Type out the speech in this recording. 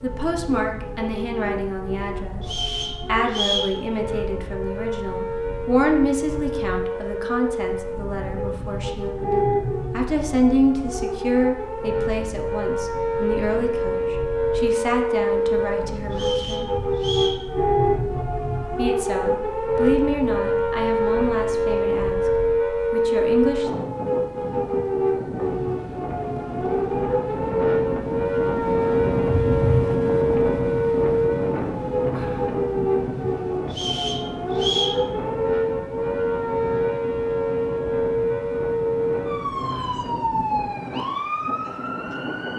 The postmark and the handwriting on the address, admirably imitated from the original, warned Mrs. Lecount of the contents of the letter before she opened it. After sending to secure a place at once in the early coach, she sat down to write to her master. Be it so. Believe me or not, I have one last favor to ask, which your English